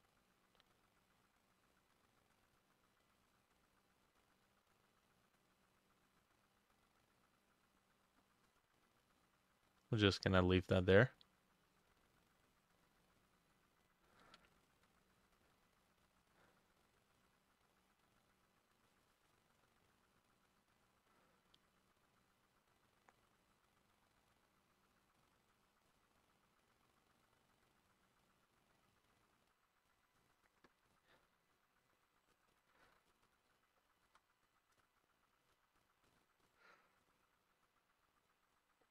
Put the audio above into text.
We're just gonna leave that there.